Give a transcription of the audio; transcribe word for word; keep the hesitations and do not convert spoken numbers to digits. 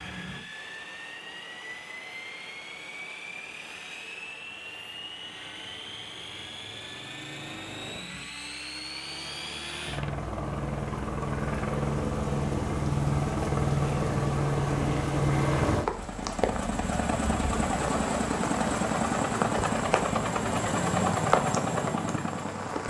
(no speech)